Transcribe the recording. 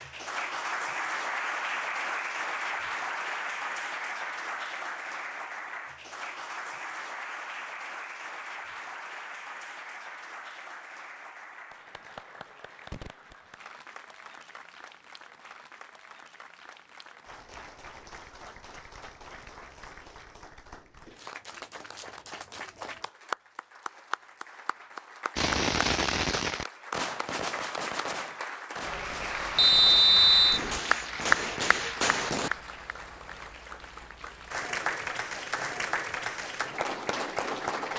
(no speech)